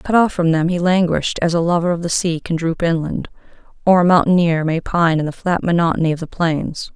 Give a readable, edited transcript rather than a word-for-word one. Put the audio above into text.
Cut off from them he languished as a lover of the sea can droop inland, or a mountaineer may pine in the flat monotony of the plains.